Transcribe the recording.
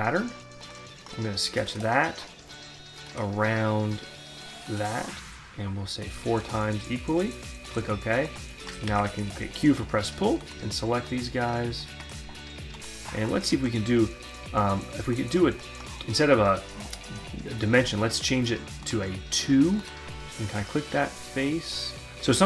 pattern. I'm going to sketch that around that, and we'll say 4 times equally. Click OK. Now I can click Q for press pull and select these guys. And let's see if we can do, instead of a dimension, let's change it to a 2. And can I click that face?